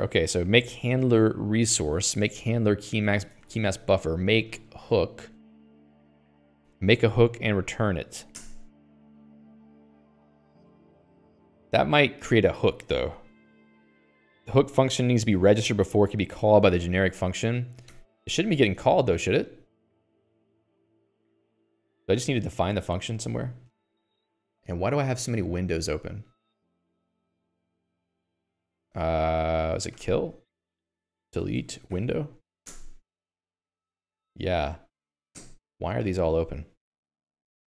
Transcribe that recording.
Okay, so make handler resource, make handler key mass buffer, make hook. Make a hook and return it. That might create a hook though. The hook function needs to be registered before it can be called by the generic function. It shouldn't be getting called though, should it? So I just need to define the function somewhere. And why do I have so many windows open? Is it kill? Delete window? Yeah. Why are these all open?